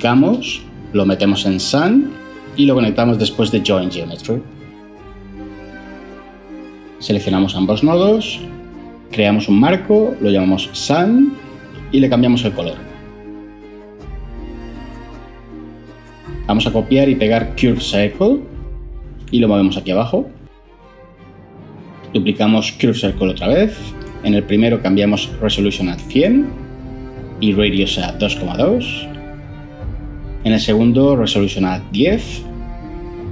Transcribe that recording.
clicamos, lo metemos en Sun y lo conectamos después de Join Geometry. Seleccionamos ambos nodos, creamos un marco, lo llamamos Sun y le cambiamos el color. Vamos a copiar y pegar Curve Circle y lo movemos aquí abajo. Duplicamos Curve Circle otra vez. En el primero cambiamos Resolution a 100 y Radius a 2,2. En el segundo Resolution a 10